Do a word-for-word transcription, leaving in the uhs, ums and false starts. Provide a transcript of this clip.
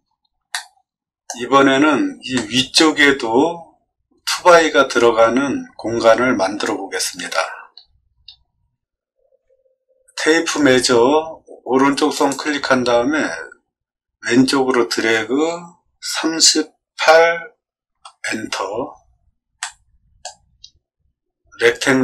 이번에는 이 위쪽에도 투바이가 들어가는 공간을 만들어 보겠습니다. 테이프 메저 오른쪽 손 클릭한 다음에 왼쪽으로 드래그 삼십팔 엔터 렉탱